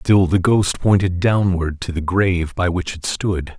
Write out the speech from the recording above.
till the ghost pointed downward to the grave by which it stood.